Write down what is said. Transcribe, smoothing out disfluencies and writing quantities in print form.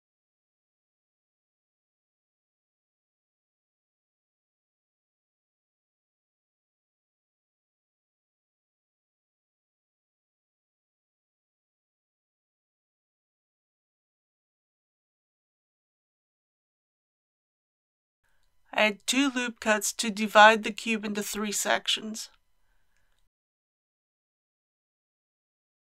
I had 2 loop cuts to divide the cube into 3 sections.